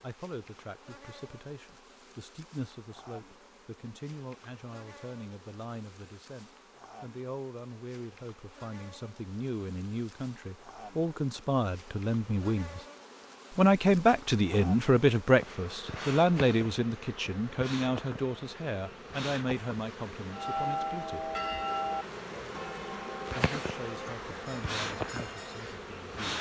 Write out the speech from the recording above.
I followed the track with precipitation. The steepness of the slope, the continual agile turning of the line of the descent, and the old unwearied hope of finding something new in a new country, all conspired to lend me wings. When I came back to the inn for a bit of breakfast, the landlady was in the kitchen combing out her daughter's hair, and I made her my compliments upon its beauty. And this shows how profoundly I was proud of sympathy with you.